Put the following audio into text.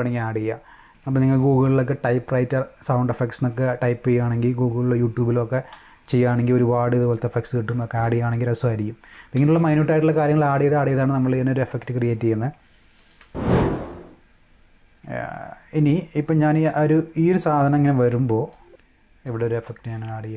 വേണമെങ്കിൽ ആഡ് ചെയ്യുക. അപ്പോൾ നിങ്ങൾ ഗൂഗിളിലൊക്കെ ടൈപ്പ് റൈറ്റർ സൗണ്ട് എഫക്ട്സ് എന്നൊക്കെ ടൈപ്പ് ചെയ്യുകയാണെങ്കിൽ ഗൂഗിളിലോ യൂട്യൂബിലോ ഒക്കെ ചെയ്യുകയാണെങ്കിൽ ഒരുപാട് ഇതുപോലത്തെ എഫക്ട്സ് കിട്ടും. ഒക്കെ ആഡ് ചെയ്യുകയാണെങ്കിൽ രസമായിരിക്കും. ഇങ്ങനെയുള്ള മൈന്യൂട്ടായിട്ടുള്ള കാര്യങ്ങൾ ആഡ് ചെയ്താണ് നമ്മൾ ഇതിനൊരു എഫക്റ്റ് ക്രിയേറ്റ് ചെയ്യുന്നത്. ഇനി ഇപ്പം ഞാൻ ഈ ഒരു സാധനം ഇങ്ങനെ വരുമ്പോൾ ഇവിടെ ഒരു എഫക്റ്റ് ഞാൻ ആഡ് ചെയ്യാം.